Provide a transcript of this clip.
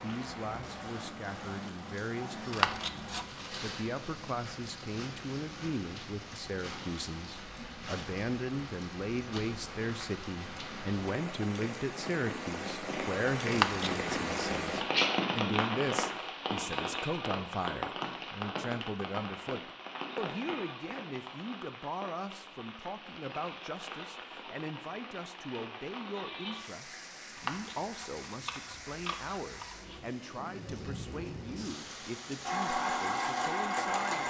These last were scattered in various directions, but the upper classes came to an agreement with the Syracusans, abandoned and laid waste their city, and went and lived at Syracuse, where they were made citizens. In doing this, he set his coat on fire, and he trampled it underfoot. Here again, if you debar us from talking about justice and invite us to obey your interests, we also must explain ours and try to persuade you if the two happen to coincide.